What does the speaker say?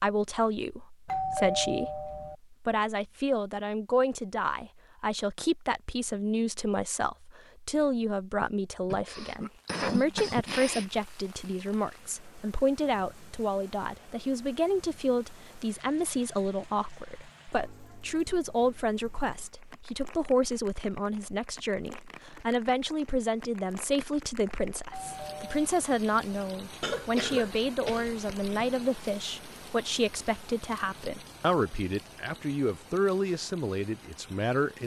I will tell you, said she. But as I feel that I am going to die, I shall keep that piece of news to myself, till you have brought me to life again. The merchant at first objected to these remarks, and pointed out to Wali Dad that he was beginning to feel these embassies a little awkward. But, true to his old friend's request, he took the horses with him on his next journey, and eventually presented them safely to the princess. The princess had not known, when she obeyed the orders of the Knight of the Fish, what she expected to happen. I'll repeat it after you have thoroughly assimilated its matter